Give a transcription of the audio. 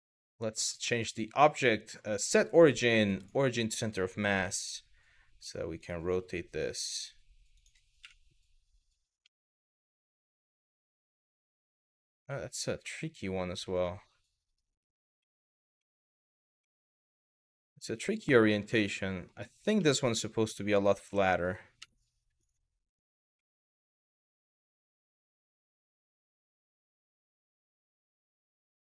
let's change the object, set origin to center of mass, so that we can rotate this. Oh, that's a tricky one as well. It's a tricky orientation. I think this one's supposed to be a lot flatter.